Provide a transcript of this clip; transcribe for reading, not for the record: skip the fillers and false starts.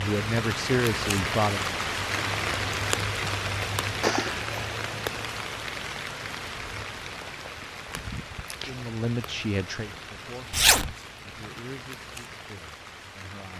who had never seriously thought of it. In the limits she had traced before, with her irresistible spirit and her eyes.